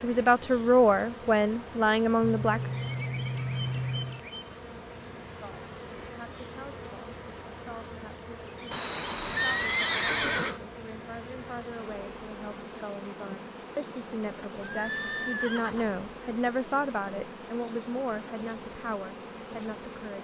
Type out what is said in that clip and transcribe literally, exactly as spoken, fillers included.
He was about to roar when, lying among the black this inevitable death, he did not know, had never thought about it, and what was more, had not the power, had not the courage